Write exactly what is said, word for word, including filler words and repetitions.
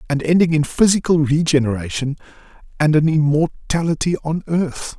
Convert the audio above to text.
and ending in physical regeneration and an immortality on earth.